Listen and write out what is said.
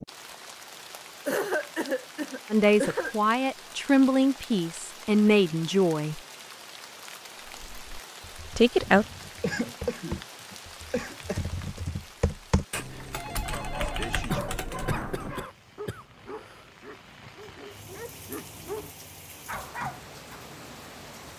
Sundays of quiet, trembling peace and maiden joy. Take it out.